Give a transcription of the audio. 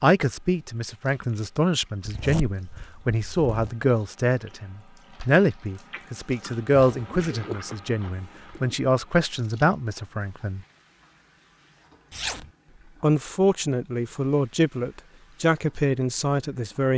I could speak to Mr. Franklin's astonishment as genuine when he saw how the girl stared at him. Penelope could speak to the girl's inquisitiveness as genuine when she asked questions about Mr. Franklin. Unfortunately for Lord Giblet, Jack appeared in sight at this very